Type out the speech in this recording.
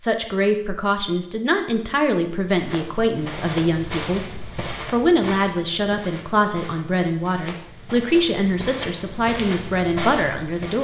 Such grave precautions did not entirely prevent the acquaintance of the young people, for when a lad was shut up in a closet on bread and water, Lucretia and her sister supplied him with bread and butter under the door.